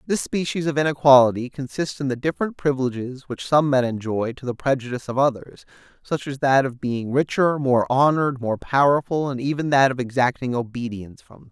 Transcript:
This species of inequality consists in the different privileges which some men enjoy to the prejudice of others, such as that of being richer, more honored, more powerful, and even that of exacting obedience from them.